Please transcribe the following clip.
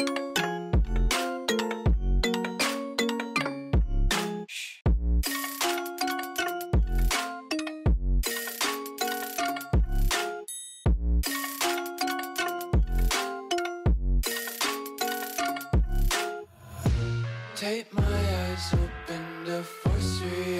Take my eyes open to force reality.